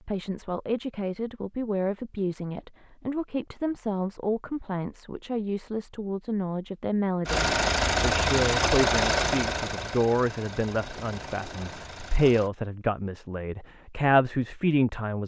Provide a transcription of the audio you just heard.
Patients well educated will beware of abusing it and will keep to themselves all complaints which are useless towards a knowledge of their malady. The shrill, quavering squeaks of doors that had been left unfastened, pails that had got mislaid, calves whose feeding time was